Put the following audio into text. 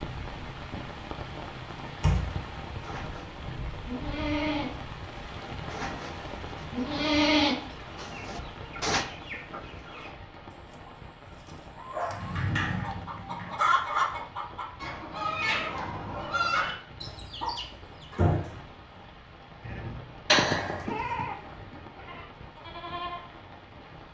(no speech)